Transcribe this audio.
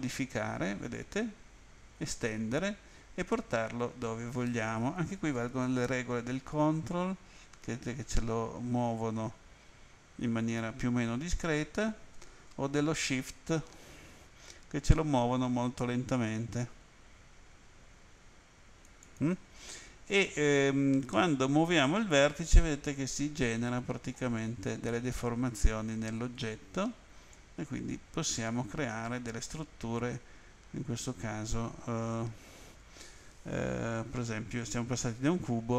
modificare, vedete, estendere e portarlo dove vogliamo. Anche qui valgono le regole del control, che ce lo muovono in maniera più o meno discreta, o dello shift, che ce lo muovono molto lentamente. E quando muoviamo il vertice vedete che si genera praticamente delle deformazioni nell'oggetto, e quindi possiamo creare delle strutture, in questo caso per esempio siamo passati da un cubo